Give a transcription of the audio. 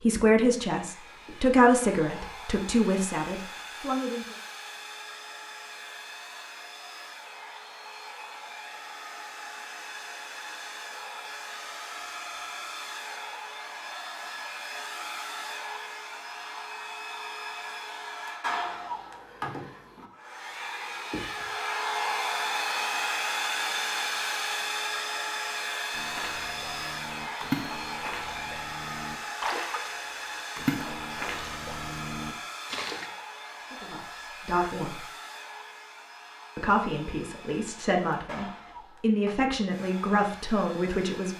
He squared his chest, took out a cigarette, took 2 whiffs at it, flung it into... "Coffee in peace, at least," said Matvey, in the affectionately gruff tone with which it was